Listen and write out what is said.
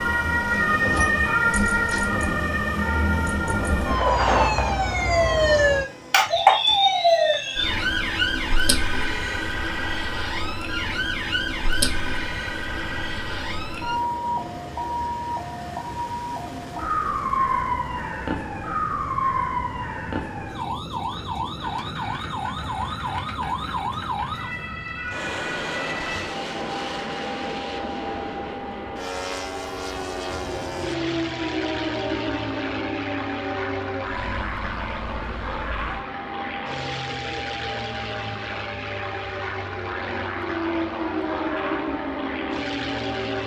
(no speech)